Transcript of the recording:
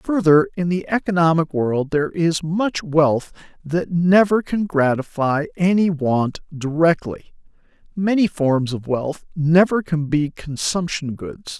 Further, in the economic world, there is much wealth that never can gratify any want directly. Many forms of wealth never can be consumption goods.